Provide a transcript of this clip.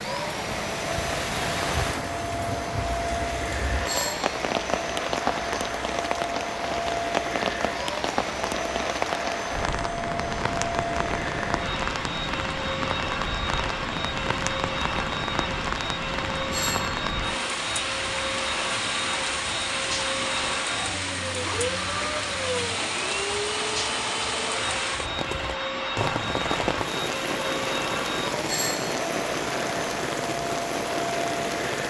(no speech)